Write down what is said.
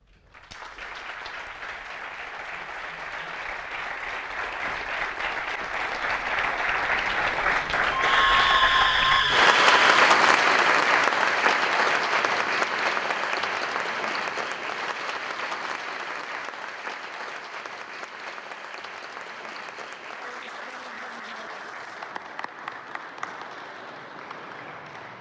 (no speech)